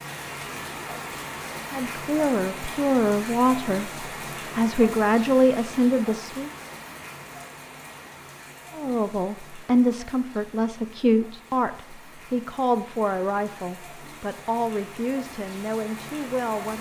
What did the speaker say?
And clearer, purer water as we gradually ascended the sweet, tolerable, and discomfort less acute. Art, he called for a rifle, but all refused him, knowing too well what